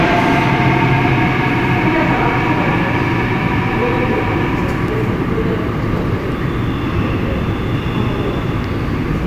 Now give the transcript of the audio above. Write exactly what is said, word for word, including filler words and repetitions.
(no speech)